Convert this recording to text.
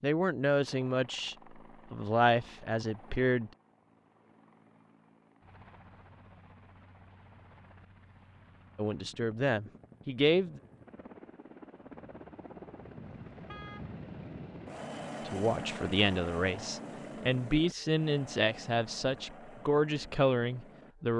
They weren't noticing much of life as it appeared. I wouldn't disturb them. He gave to watch for the end of the race. And beasts and insects have such gorgeous coloring. The